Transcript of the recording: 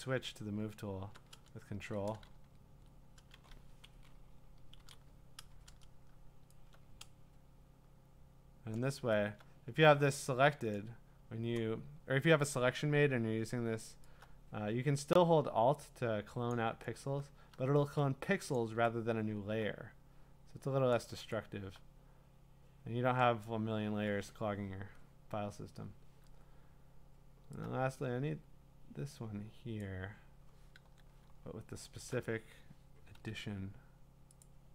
switch to the move tool with Control. And this way, if you have this selected, or if you have a selection made and you're using this, you can still hold Alt to clone out pixels, but it'll clone pixels rather than a new layer. So it's a little less destructive. And you don't have 1 million layers clogging your file system. And then lastly, I need this one here, but with the specific addition